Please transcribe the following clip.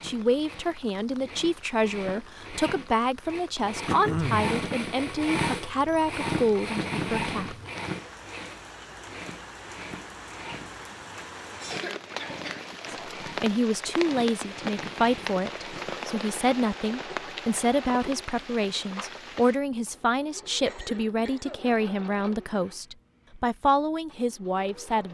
She waved her hand, and the chief treasurer took a bag from the chest, untied it, and emptied a cataract of gold into her cap. And he was too lazy to make a fight for it, so he said nothing and set about his preparations, ordering his finest ship to be ready to carry him round the coast. By following his wife's advice,